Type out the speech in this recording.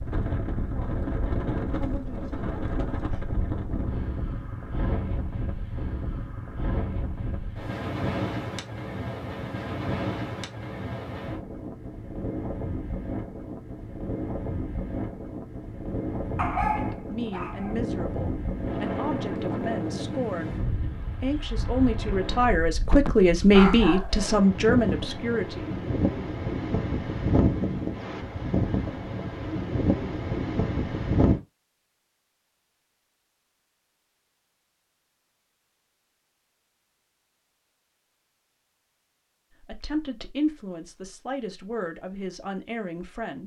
Mean and miserable, an object of men's scorn, anxious only to retire as quickly as may be to some German obscurity. Attempted to influence the slightest word of his unerring friend.